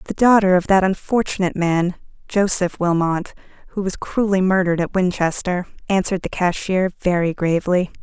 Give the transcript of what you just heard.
the daughter of that unfortunate man, Joseph Wilmot, who was cruelly murdered at Winchester," answered the cashier very gravely.